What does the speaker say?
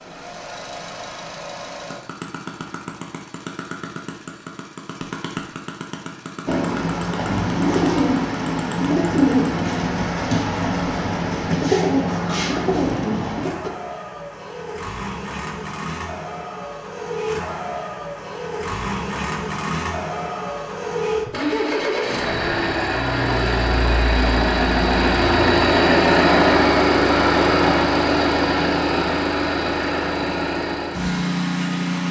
(no speech)